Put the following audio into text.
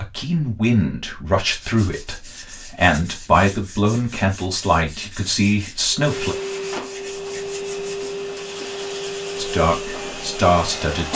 A keen wind rushed through it, and by the blown candle's light he could see snowflakes, dark, star-studded